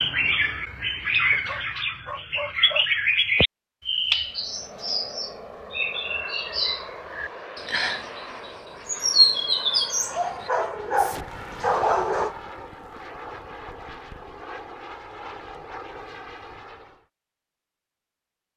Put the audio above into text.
(no speech)